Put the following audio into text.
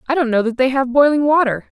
I don't know that they have boiling water.